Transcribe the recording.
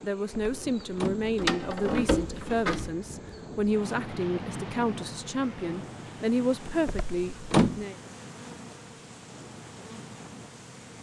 There was no symptom remaining of the recent effervescence when he was acting as the Countess's champion, and he was perfectly